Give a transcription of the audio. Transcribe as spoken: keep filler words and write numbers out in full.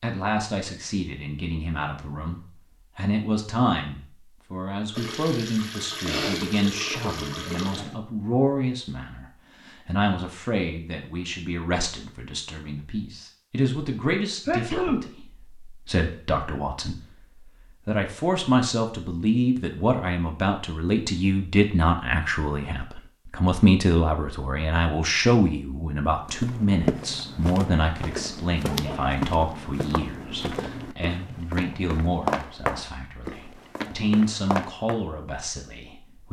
At last I succeeded in getting him out of the room, and it was time, for as we floated into the street he began shouting in a most uproarious manner, and I was afraid that we should be arrested for disturbing the peace. It is with the greatest difficulty, said Doctor Watson, that I force myself to believe that what I am about to relate to you did not actually happen. Come with me to the laboratory, and I will show you in about two minutes more than I could explain if I talked for years, and a great deal more satisfactorily. Obtained some cholera bacilli,